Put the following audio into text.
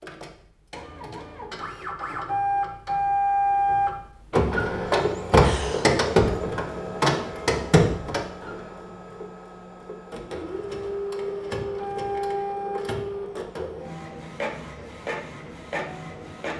(no speech)